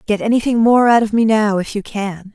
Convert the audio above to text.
Get anything more out of me now if you can.